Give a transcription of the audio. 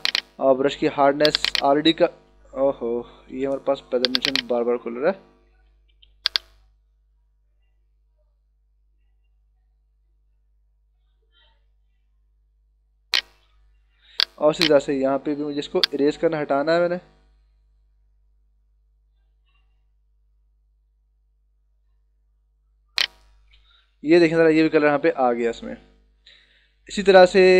और ब्रश की hardness already का, ओहो ये हमारे पास डायमेंशन बार बार खुल रहा है। और सीधा से यहाँ पे भी मुझे इसको इरेज करना, हटाना है मैंने। ये देखें ज़रा, ये भी कलर यहाँ पे आ गया इसमें। इसी तरह से